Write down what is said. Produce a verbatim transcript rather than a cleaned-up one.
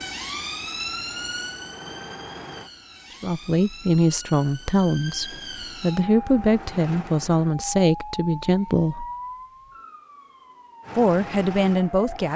Softly, in his strong tones, but the hoopoe begged him, for Solomon's sake, to be gentle. For had abandoned both Gath